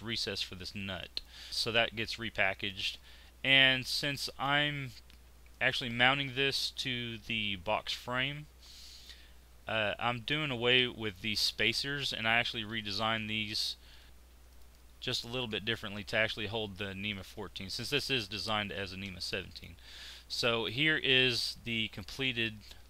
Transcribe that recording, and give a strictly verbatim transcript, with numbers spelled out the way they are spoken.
recess for this nut. So that gets repackaged. And since I'm actually mounting this to the box frame, uh, I'm doing away with these spacers, and I actually redesigned these just a little bit differently to actually hold the NEMA fourteen, since this is designed as a NEMA seventeen. So here is the completed